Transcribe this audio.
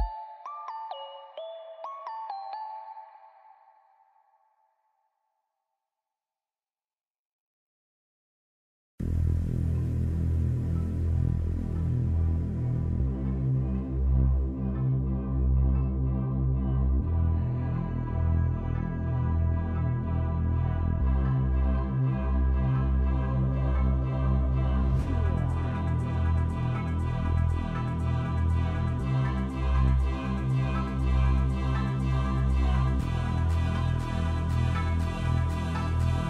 (no speech)